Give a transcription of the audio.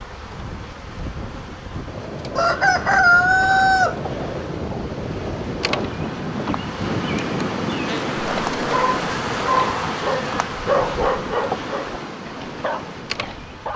(no speech)